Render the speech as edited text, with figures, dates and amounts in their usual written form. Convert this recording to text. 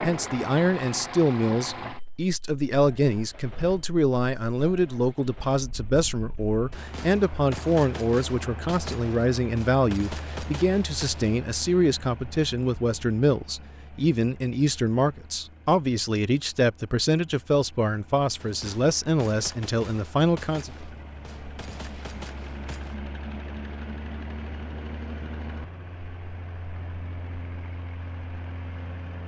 Hence the iron and steel mills east of the Alleghenies compelled to rely on limited local deposits of Bessemer ore and upon foreign ores which were constantly rising in value, began to sustain a serious competition with western mills, even in eastern markets. Obviously, at each step the percentage of feldspar and phosphorus is less and less until in the final